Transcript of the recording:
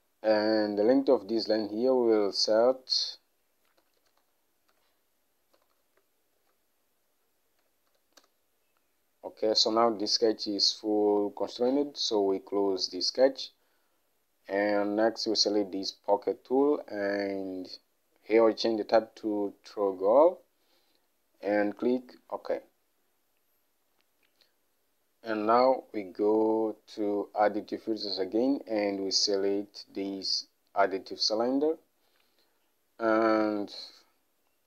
and the length of this line here will set okay. So now this sketch is full constrained, so we close this sketch, and next we select this pocket tool, and here we change the type to toggle and click OK. And now we go to additive filters again, and we select this additive cylinder, and